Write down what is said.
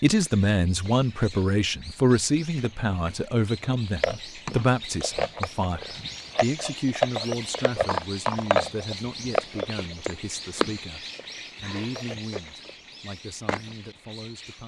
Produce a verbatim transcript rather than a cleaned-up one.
It is the man's one preparation for receiving the power to overcome them, the baptism of fire. The execution of Lord Strafford was news that had not yet begun to hiss the speaker, and the evening wind, like the sign that follows the